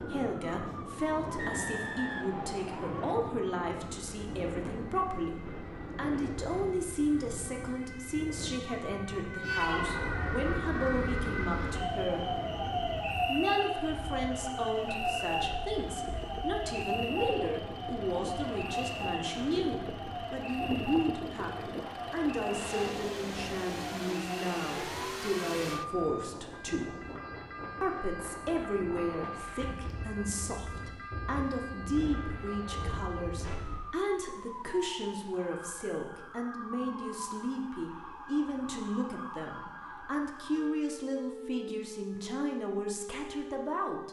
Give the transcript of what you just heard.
Helga felt as if it would take her all her life to see everything properly. And it only seemed a second since she had entered the house when Habori came up to her. None of her friends owned such things, not even the miller, who was the richest man she knew. But it would happen, and I certainly shan't move now, till I am forced to. Carpets everywhere, thick and soft, and of deep, rich colors, and the cushions were of silk and made you sleepy even to look at them, and curious little figures in china were scattered about,